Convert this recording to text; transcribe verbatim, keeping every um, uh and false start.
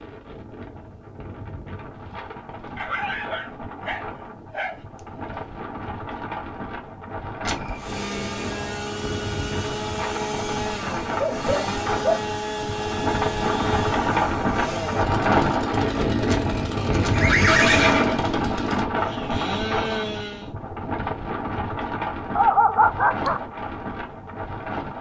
(no speech)